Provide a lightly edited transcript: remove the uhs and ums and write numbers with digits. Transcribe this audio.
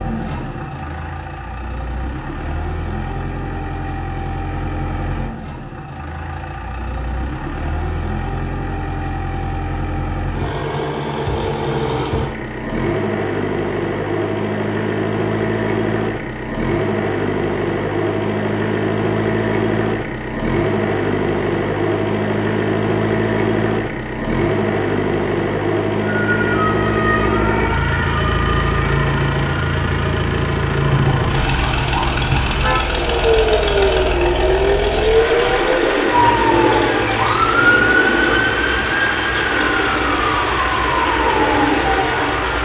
(no speech)